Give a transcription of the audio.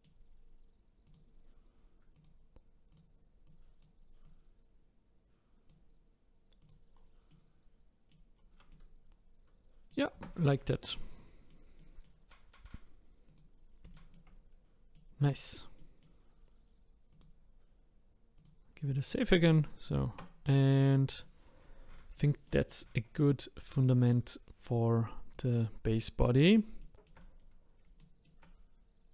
Yeah, like that. Nice. Give it a save again. So, and I think that's a good fundament for the base body.